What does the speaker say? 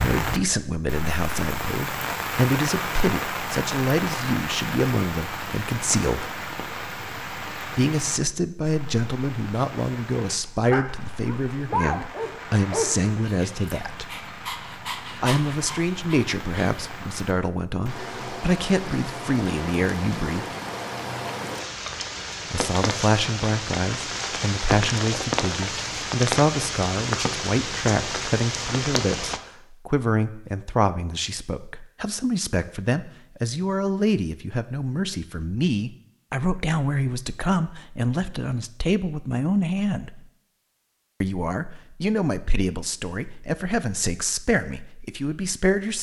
There are decent women in the house, I am told, and it is a pity such a light as you should be among them and concealed. Being assisted by a gentleman who not long ago aspired to the favor of your hand, I am sanguine as to that. I am of a strange nature, perhaps, Mr. Dartle went on, but I can't breathe freely in the air you breathe. I saw the flashing black eyes and the passion-wasted figure, and I saw the scar with its white track cutting through her lips, quivering and throbbing as she spoke. Have some respect for them, as you are a lady if you have no mercy for me. I wrote down where he was to come and left it on his table with my own hand. Here you are. You know my pitiable story, and for heaven's sake spare me, if you would be spared yourself.